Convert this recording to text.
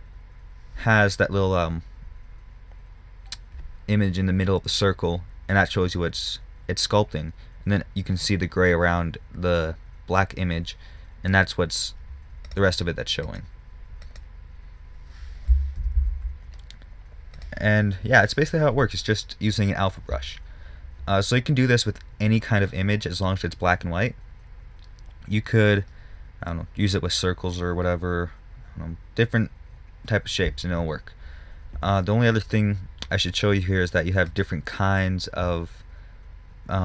has that little image in the middle of the circle, and that shows you it's sculpting. And then you can see the gray around the black image, and that's what's the rest of it that's showing. And yeah, it's basically how it works. It's just using an alpha brush. So you can do this with any kind of image as long as it's black and white. You could, I don't know, use it with circles or whatever, different type of shapes, and it'll work. The only other thing I should show you here is that you have different kinds of